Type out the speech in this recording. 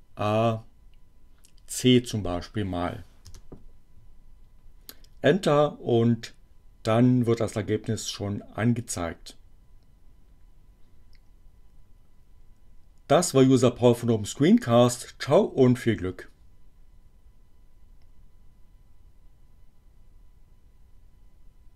A, C zum Beispiel mal. Enter und dann wird das Ergebnis schon angezeigt. Das war User Paul von Open Screencast. Ciao und viel Glück.